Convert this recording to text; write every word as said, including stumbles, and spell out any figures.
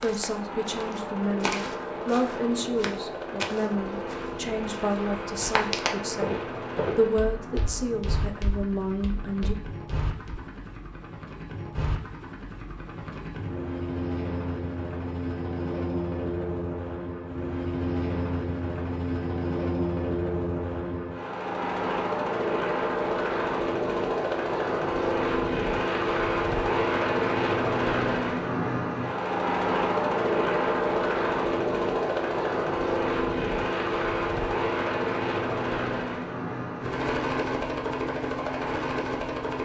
When songs be changed to melody, love ensures like memory, changed by love to sight would say, the word that seals forever mine and you.